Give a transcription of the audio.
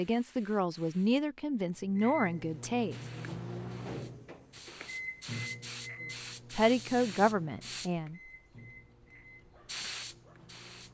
against the girls was neither convincing nor in good taste. Petticoat government and